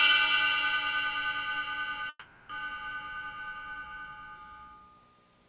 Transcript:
(no speech)